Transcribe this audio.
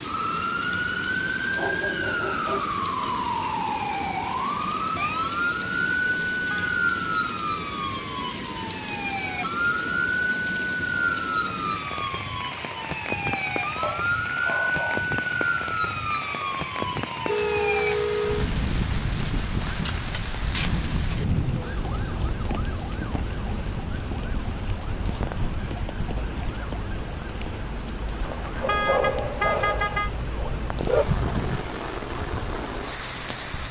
(no speech)